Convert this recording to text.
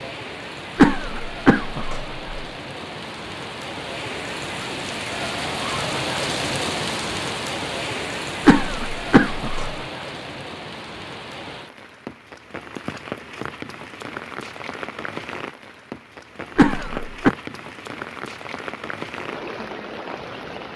(no speech)